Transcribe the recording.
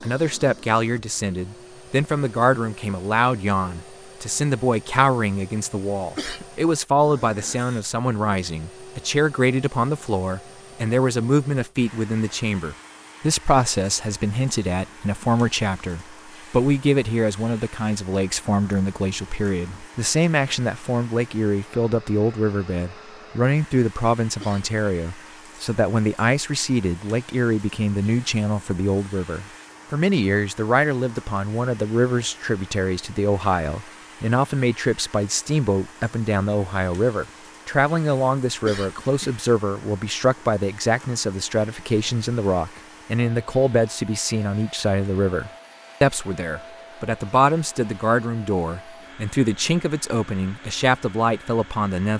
Another step Galliard descended. Then from the guardroom came a loud yawn, to send the boy cowering against the wall. It was followed by the sound of someone rising. A chair grated upon the floor, and there was a movement of feet within the chamber. This process has been hinted at in a former chapter, but we give it here as one of the kinds of lakes formed during the glacial period. The same action that formed Lake Erie filled up the old riverbed, running through the province of Ontario, so that when the ice receded, Lake Erie became the new channel for the old river. For many years, the writer lived upon one of the river's tributaries to the Ohio, and often made trips by steamboat up and down the Ohio River. Traveling along this river, a close observer will be struck by the exactness of the stratifications in the rock, and in the coal beds to be seen on each side of the river. Steps were there, but at the bottom stood the guardroom door, and through the chink of its opening, a shaft of light fell upon the